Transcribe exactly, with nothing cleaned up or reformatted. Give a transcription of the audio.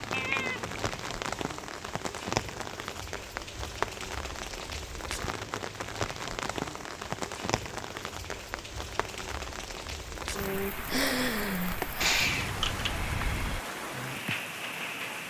(no speech)